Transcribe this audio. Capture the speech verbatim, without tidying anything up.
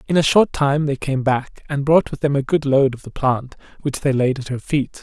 In a short time they came back, and brought with them a good load of the plant, which they laid at her feet.